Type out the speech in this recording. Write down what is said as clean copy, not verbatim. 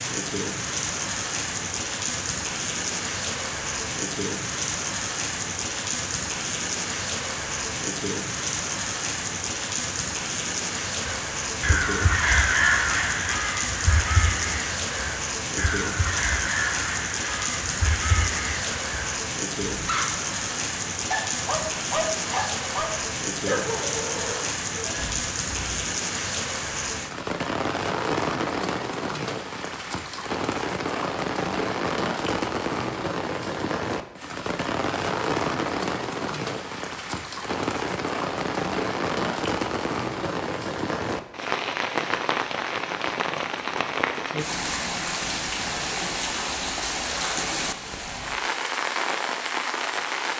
Okay. Okay. Okay. Okay. Okay. Okay. Okay.